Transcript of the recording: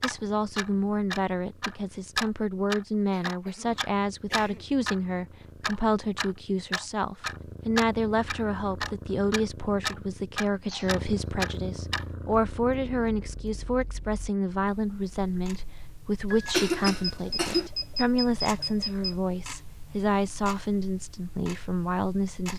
This was also the more inveterate because his tempered words and manner were such as, without accusing her, compelled her to accuse herself, and neither left her a hope that the odious portrait was the caricature of his prejudice, or afforded her an excuse for expressing the violent resentment with which she contemplated it. Tremulous accents of her voice, his eyes softened instantly from wildness into